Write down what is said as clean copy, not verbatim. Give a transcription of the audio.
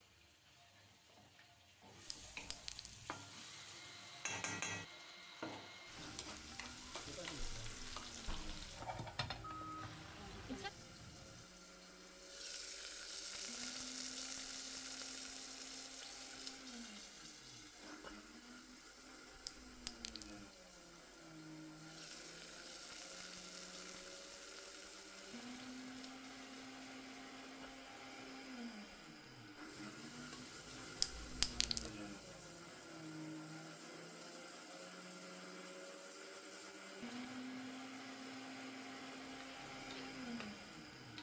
(no speech)